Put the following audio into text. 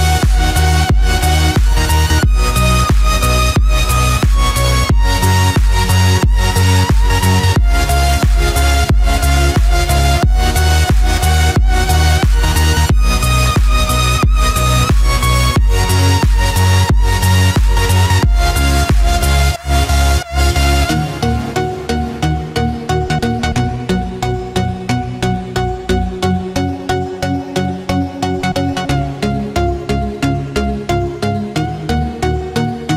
(no speech)